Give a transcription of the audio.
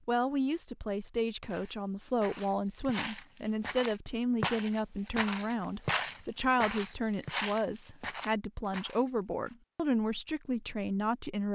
Well, we used to play stagecoach on the float while in swimming, and instead of tamely getting up and turning round, the child whose turn it was had to plunge overboard. Children were strictly trained not to interrupt